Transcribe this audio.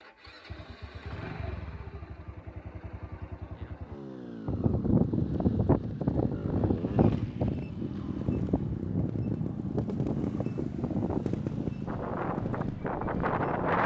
(no speech)